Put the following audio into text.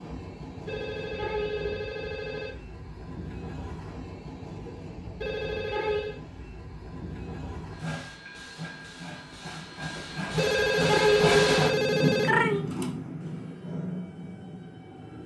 (no speech)